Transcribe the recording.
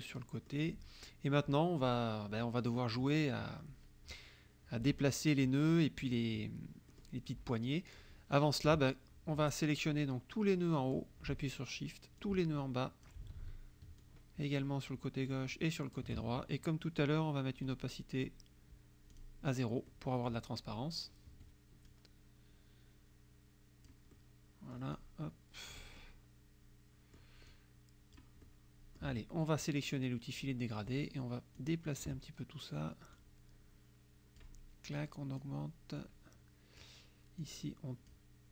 sur le côté. Et maintenant, on va devoir jouer à déplacer les nœuds et puis les petites poignées. Avant cela, on va sélectionner donc tous les nœuds en haut. J'appuie sur Shift, tous les nœuds en bas. Également sur le côté gauche et sur le côté droit. Et comme tout à l'heure, on va mettre une opacité à 0 pour avoir de la transparence. Voilà, hop. Allez, on va sélectionner l'outil filet de dégradé et on va déplacer un petit peu tout ça. Clac, on augmente. Ici, on